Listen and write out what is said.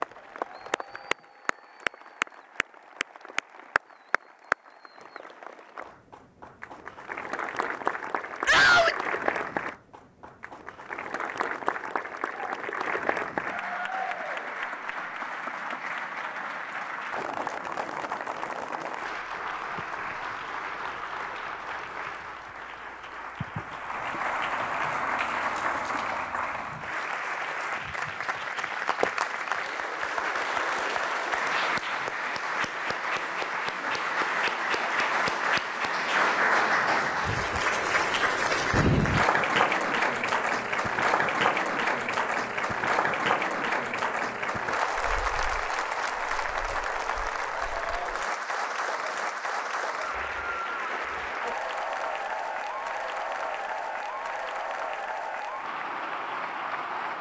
(no speech)